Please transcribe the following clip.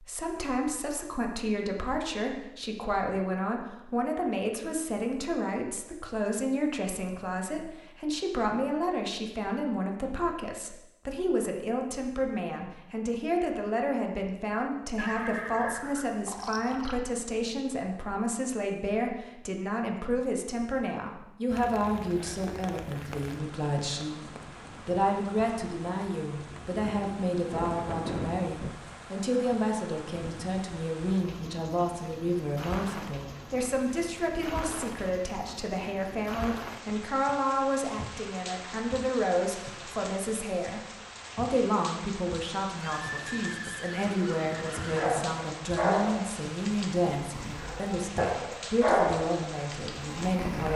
Sometimes subsequent to your departure, she quietly went on, one of the maids was setting to rights the clothes in your dressing closet, and she brought me a letter she found in one of the pockets. But he was an ill-tempered man, and to hear that the letter had been found to have the falseness of his fine protestations and promises laid bare did not improve his temper now. You have argued so eloquently, replied she, that I regret to deny you, but I have made a vow not to marry, until the ambassador can return to me a ring which I lost in the river a month ago. There's some disreputable secret attached to the Hare family, and Carlyle was acting in it under the rose for Mrs. Hare. All day long, people were shouting out for feasts, and everywhere was heard a sound of drumming and singing and dancing. Then the stage, beautifully ornamented with many colors